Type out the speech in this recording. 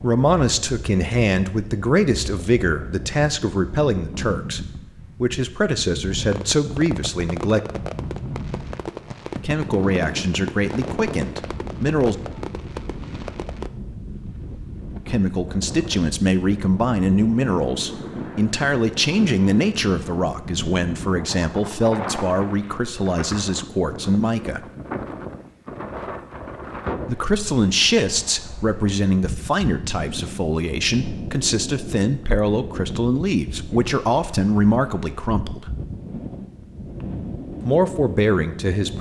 Romanus took in hand with the greatest of vigor the task of repelling the Turks, which his predecessors had so grievously neglected. Chemical reactions are greatly quickened. Minerals, chemical constituents may recombine in new minerals, entirely changing the nature of the rock, as when, for example, feldspar recrystallizes as quartz and mica. The crystalline schists, representing the finer types of foliation, consist of thin, parallel crystalline leaves, which are often remarkably crumpled. More forbearing to his